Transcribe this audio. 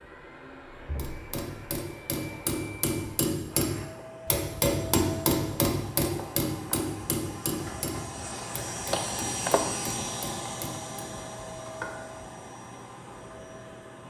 (no speech)